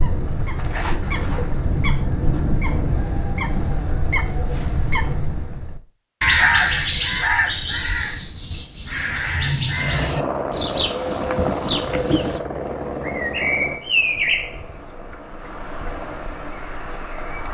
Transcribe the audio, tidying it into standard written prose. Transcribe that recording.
(no speech)